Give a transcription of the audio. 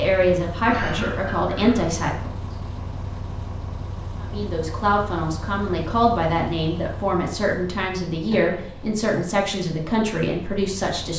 Areas of high pressure are called anticyclone. I mean those cloud funnels commonly called by that name that form at certain times of the year in certain sections of the country and produce such